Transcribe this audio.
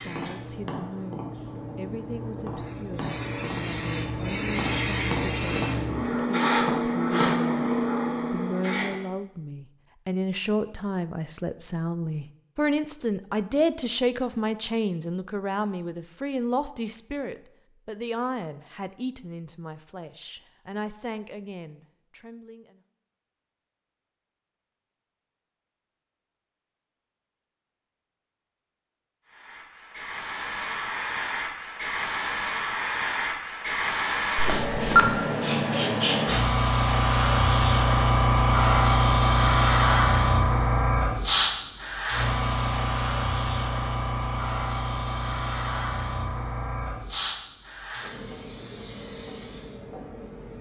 Clouds hid the moon. Everything was obscured, only the sound of the voices pierced through the walls. The murmur lulled me, and in a short time I slept soundly. For an instant I dared to shake off my chains and look around me with a free and lofty spirit, but the iron had eaten into my flesh, and I sank again, trembling and